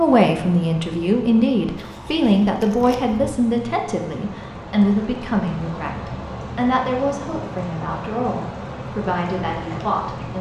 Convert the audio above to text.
away from the interview, indeed, feeling that the boy had listened attentively and with a becoming regret, and that there was hope for him after all, provided that he fought